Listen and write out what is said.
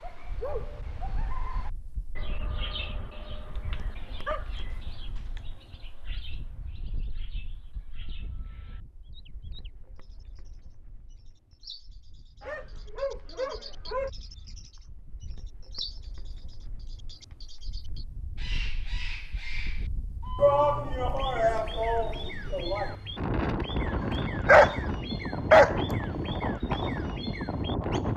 (no speech)